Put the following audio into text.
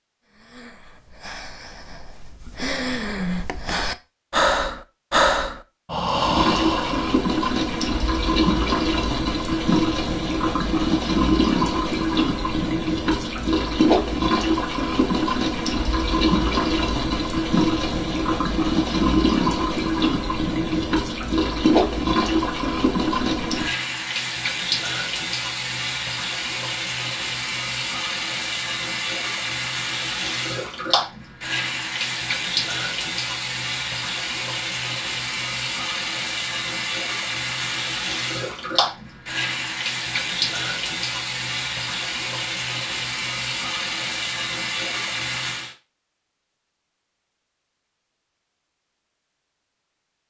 (no speech)